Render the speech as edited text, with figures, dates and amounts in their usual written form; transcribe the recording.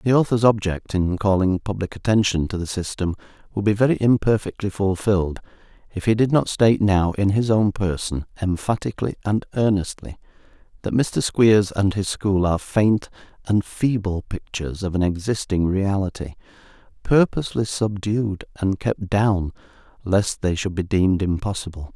The author's object in calling public attention to the system would be very imperfectly fulfilled if he did not state now in his own person, emphatically and earnestly, that Mr. Squeers and his school are faint and feeble pictures of an existing reality, purposely subdued and kept down, lest they should be deemed impossible.